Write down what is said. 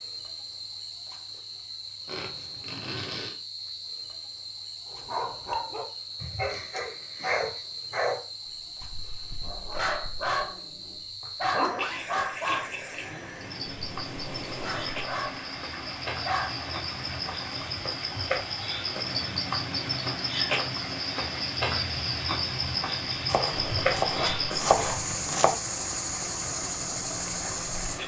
(no speech)